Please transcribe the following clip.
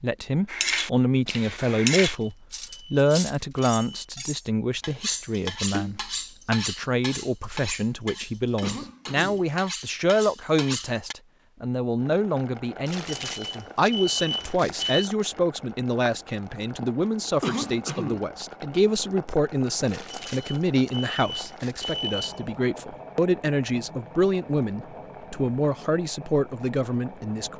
Let him, on the meeting a fellow mortal, learn at a glance to distinguish the history of the man, and the trade or profession to which he belongs. Now we have the Sherlock Holmes test, and there will no longer be any difficulty. I was sent twice as your spokesman in the last campaign to the women's suffrage states of the West. It gave us a report in the Senate and a committee in the House and expected us to be grateful. Devoted energies of brilliant women to a more hearty support of the government in this court.